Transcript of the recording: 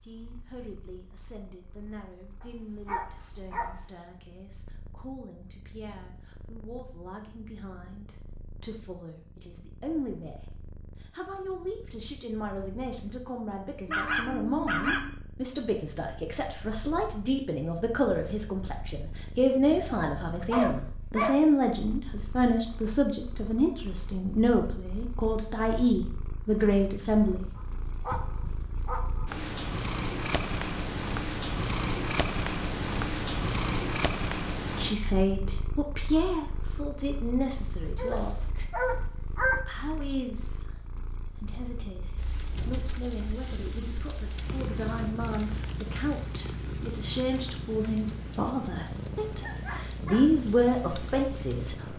He hurriedly ascended the narrow, dimly lit stone staircase, calling to Pierre, who was lagging behind, to follow. "It is the only way. Have I your leave to shoot in my resignation to Comrade Bickersdyke tomorrow morning?" Mr. Bickersdyke, except for a slight deepening of the colour of his complexion, gave no sign of having seen him. The same legend has furnished the subject of an interesting No play called Tai I, The Great Assembly. She said, but Pierre thought it necessary to ask, "How is?" and hesitated, not knowing whether it would be proper to call the dying man the Count, yet ashamed to call him father. These were offences